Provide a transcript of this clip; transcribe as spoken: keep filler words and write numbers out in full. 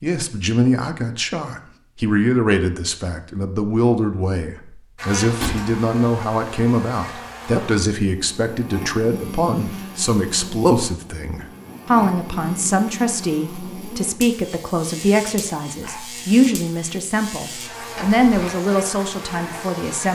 Yes, but Jiminy, I got shot. He reiterated this fact in a bewildered way, as if he did not know how it came about, except as if he expected to tread upon some explosive thing. Calling upon some trustee to speak at the close of the exercises, usually Mister Semple, and then there was a little social time before the assembly.